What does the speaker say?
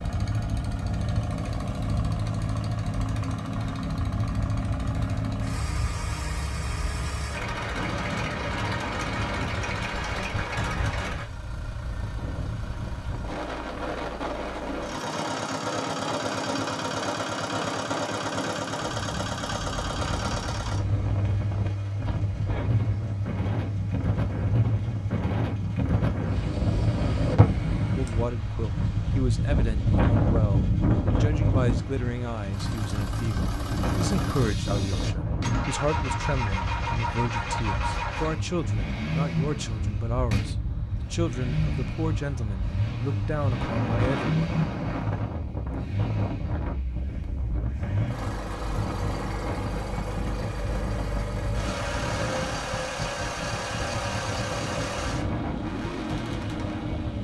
Quill. He was evidently unwell, and judging by his glittering eyes, he was in a fever. This encouraged Alyosha, whose heart was trembling on the verge of tears. For our children, not your children, but ours, the children of the poor gentleman, looked down upon by everyone.